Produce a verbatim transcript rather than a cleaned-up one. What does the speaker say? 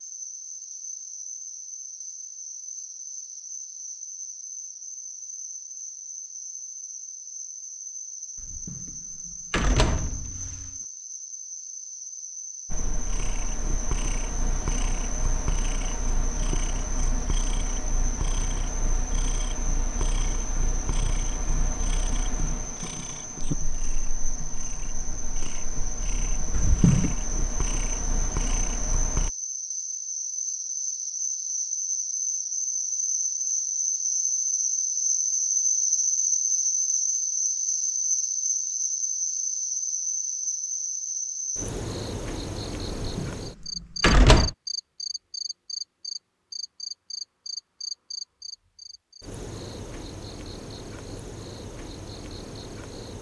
(no speech)